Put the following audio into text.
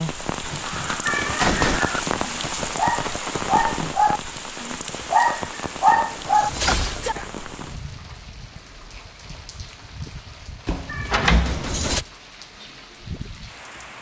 (no speech)